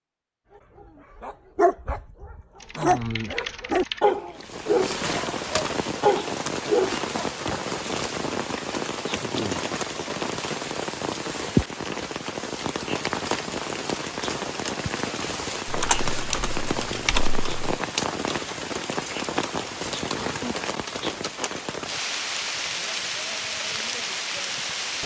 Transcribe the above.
(no speech)